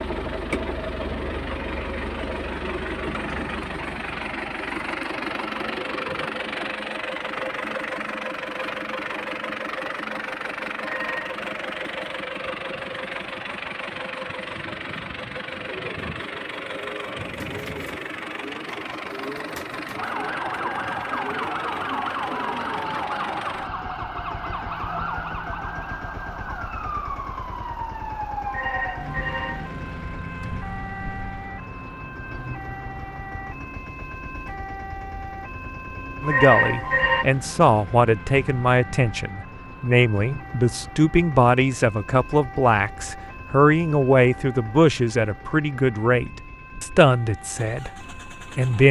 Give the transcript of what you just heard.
The gully and saw what had taken my attention, namely the stooping bodies of a couple of blacks hurrying away through the bushes at a pretty good rate. Stunned, it said, and then